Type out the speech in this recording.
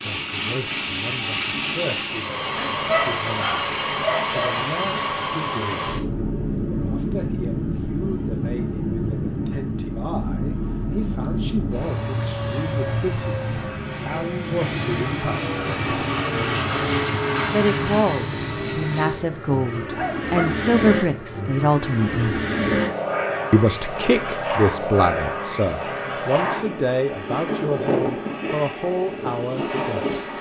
Bunların bakışta after he had viewed the lady with an attentive eye, he found she was extremely pretty, and was soon puzzled. But its walls were massive gold, and silver bricks laid alternately. You must kick this bladder, sir, once a day about your home for a whole hour together.